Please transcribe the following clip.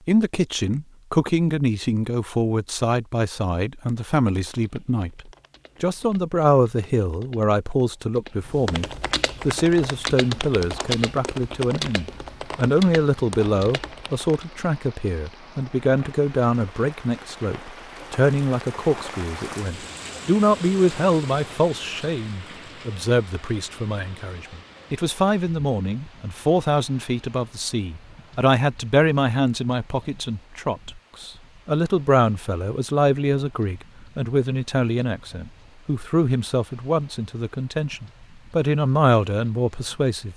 In the kitchen, cooking and eating go forward side by side, and the family sleep at night. Just on the brow of the hill, where I paused to look before me, the series of stone pillars came abruptly to an end, and only a little below, a sort of track appeared, and began to go down a breakneck slope, turning like a corkscrew as it went. "Do not be withheld by false shame," observed the priest for my encouragement. It was 5 in the morning, and 4,000 feet above the sea, and I had to bury my hands in my pockets and trot. A little brown fellow, as lively as a Greek, and with an Italian accent, who threw himself at once into the contention, but in a milder and more persuasive